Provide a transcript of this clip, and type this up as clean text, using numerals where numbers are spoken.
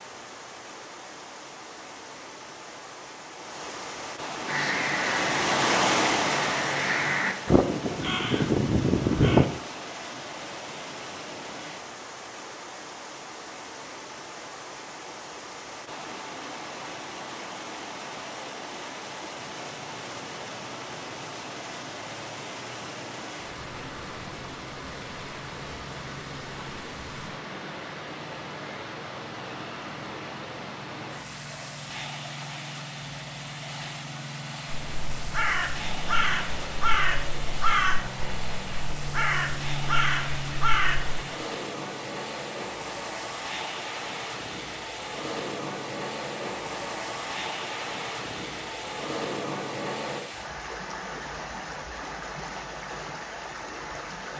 (no speech)